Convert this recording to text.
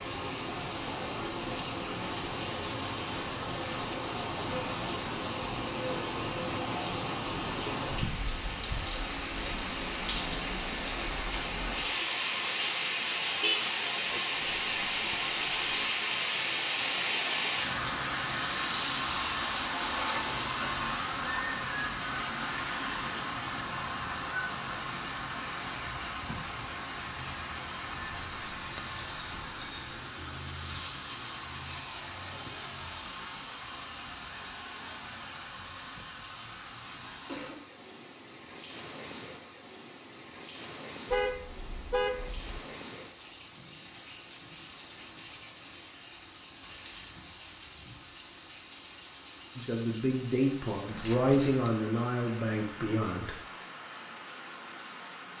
Of the big date palms rising on the Nile bank beyond.